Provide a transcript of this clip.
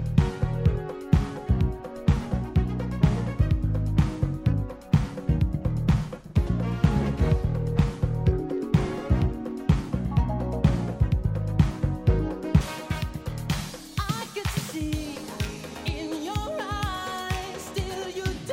(no speech)